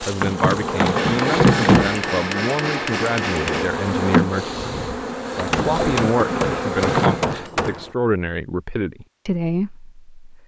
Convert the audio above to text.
has been barbecuing, and the members of the Gun Club warmly congratulated their engineer merchants. While sloppy in work had been accomplished with extraordinary rapidity. Today,